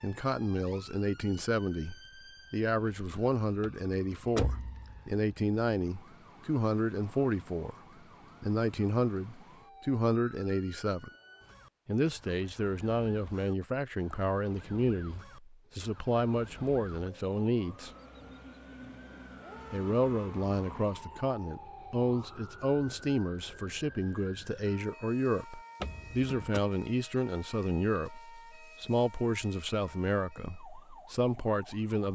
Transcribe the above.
and cotton mills in 1870. The average was 184. In 1890, 244. In 1900, 287. In this stage, there is not enough manufacturing power in the community to supply much more than its own needs. A railroad line across the continent owns its own steamers for shipping goods to Asia or Europe. These are found in Eastern and Southern Europe, small portions of South America, some parts even of